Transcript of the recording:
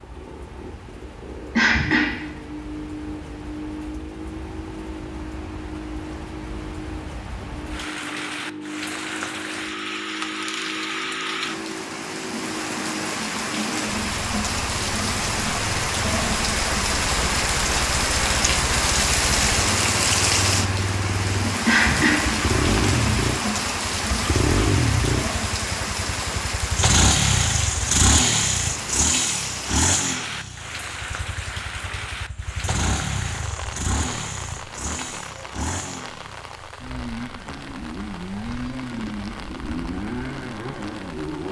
(no speech)